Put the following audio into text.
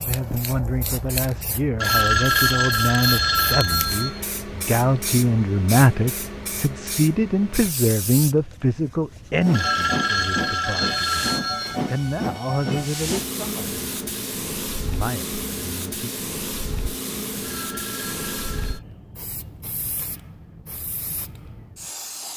I have been wondering for the last year how a wretched old man of 70, gouty and rheumatic, succeeded in preserving the physical energy for his debauchery, and now has a little son. My